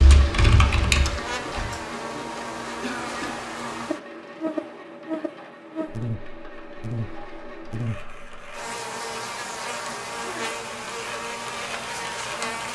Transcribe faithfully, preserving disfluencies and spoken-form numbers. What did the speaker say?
(no speech)